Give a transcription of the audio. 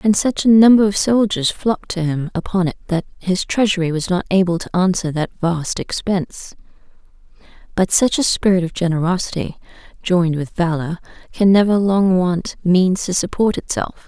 and such a number of soldiers flocked to him upon it that his treasury was not able to answer that vast expense. But such a spirit of generosity, joined with valor, can never long want means to support itself.